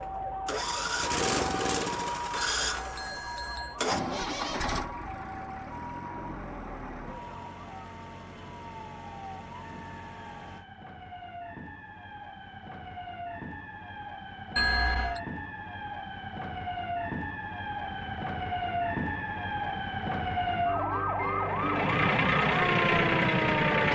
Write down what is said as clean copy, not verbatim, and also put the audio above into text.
(no speech)